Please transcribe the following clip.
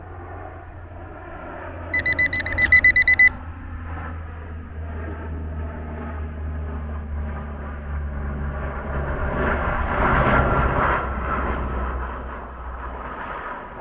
(no speech)